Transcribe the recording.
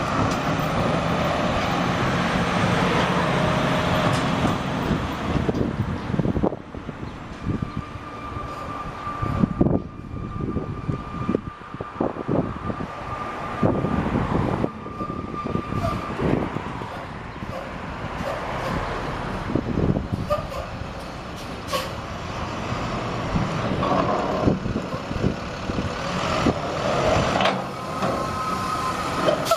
(no speech)